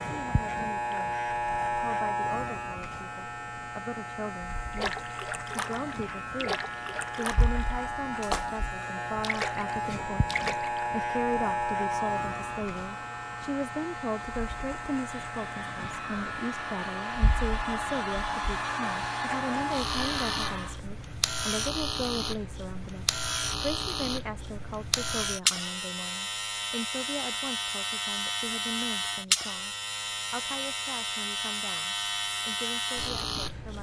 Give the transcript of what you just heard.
Called by the older colored people, of little children, yes, to grown people too, who had been enticed on board vessels in far-off African ports, and carried off to be sold into slavery. She was then told to go straight to Mrs. Fulton's house on the East Battery and see if Miss Sylvia could reach town. She had a number of tiny ruffles on the skirt, and a little bow of lace around the neck. Grace and Granny Esther called for Sylvia on Monday morning. Then Sylvia at once told her son that she had been named from the song. "I'll tie your sash when you come down," and giving Sylvia a kiss, her mother